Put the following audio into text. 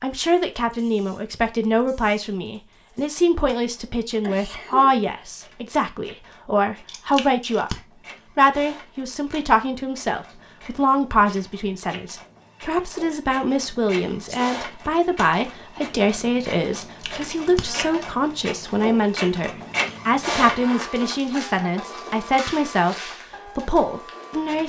I'm sure that Captain Nemo expected no replies from me, and it seemed pointless to pitch in with, "Ah, yes, exactly," or "How right you are." Rather, he was simply talking to himself, with long pauses between sentences. Perhaps it is about Miss Williams, and, by the by, I dare say it is, because he looked so conscious when I mentioned her. As the captain was finishing his sentence, I said to myself, "The pole. Ordinary